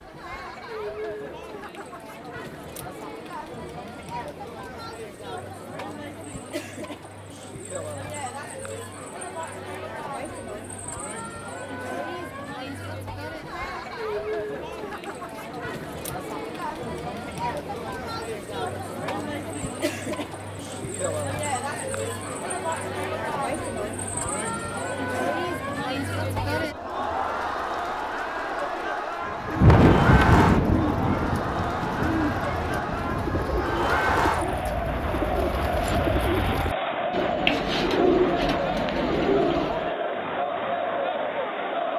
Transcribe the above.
(no speech)